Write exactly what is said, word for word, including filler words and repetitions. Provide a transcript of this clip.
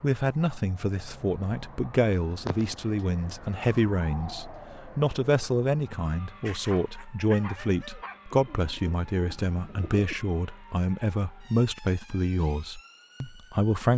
We have had nothing for this fortnight but gales of easterly winds and heavy rains. Not a vessel of any kind or sort joined the fleet. God bless you, my dearest Emma, and be assured I am ever most faithfully yours. I will frankly